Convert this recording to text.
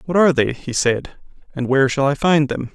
"What are they?" he said, "and where shall I find them?"